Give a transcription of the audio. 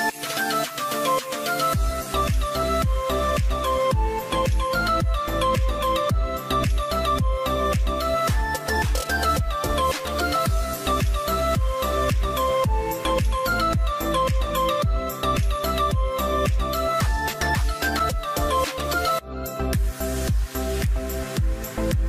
(no speech)